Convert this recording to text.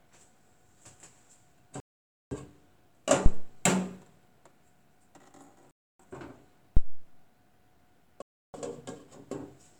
(no speech)